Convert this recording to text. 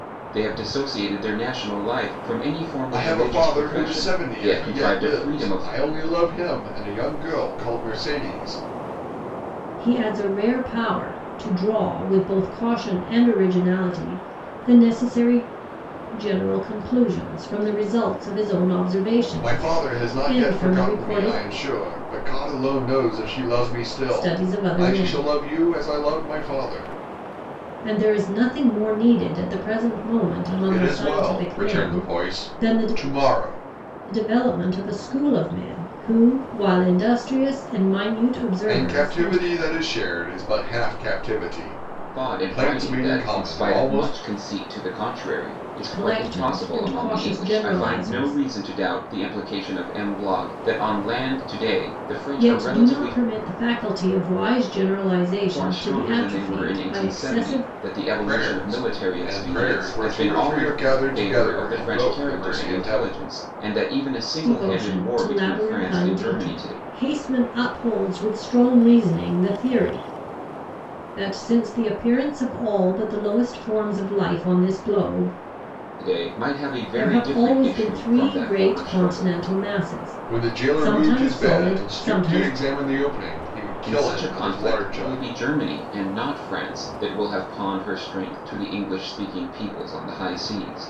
They have dissociated their national life from any form of religious profession. I have a father who is 70 yet contrived a freedom of... I only love him and a young girl called Mercedes. He adds a rare power to draw, with both caution and originality, the necessary general conclusions from the results of his own observations. My father has not yet forgotten me, I am sure, but God alone knows if she loves me still. Studies of other men. I shall love you as I loved my father. And there is nothing more needed at the present moment among the scientific men than the development of a school of men who, while industrious and minute observers... And captivity that is shared is but half captivity. Thought and finding that, in spite of much conceit to the contrary, is quite impossible among the English. I find no reason to doubt the implication of M. Bloch that on land today the French are relatively... Yet do not permit the faculty of wise generalizations to be atrophied by excessive... that the evolution of military experience has been already in favor of the French character and intelligence, and that even a single-handed war between France and Germany today... Haseman upholds with strong reasoning the theory that since the appearance of all but the lowest forms of life on this globe today might have a very different issue from that. There have always been three great continental masses. When the jailer moved his bed and stooped to examine the opening, he would kill it. In such a conflict, it will be Germany and not France that will have pawned her strength to the English-speaking peoples on the high seas.